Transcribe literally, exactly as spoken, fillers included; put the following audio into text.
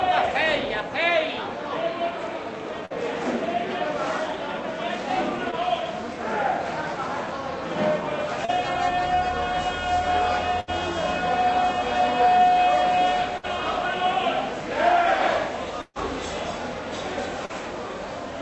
(no speech)